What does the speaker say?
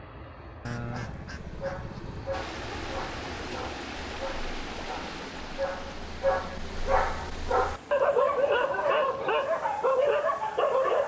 (no speech)